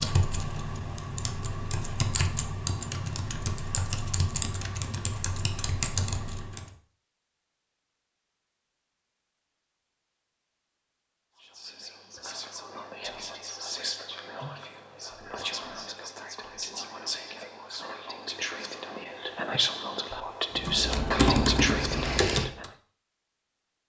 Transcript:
And I shall not allow him to do so. Greetings drifted on the end.